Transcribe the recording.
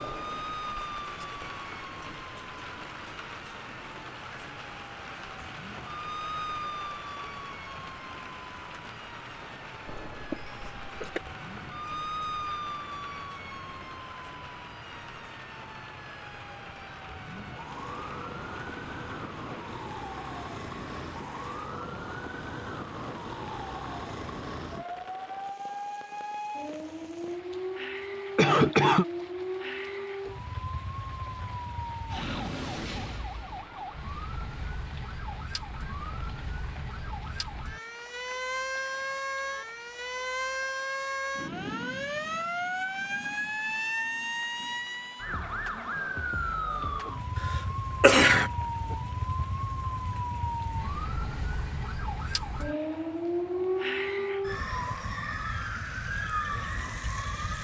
(no speech)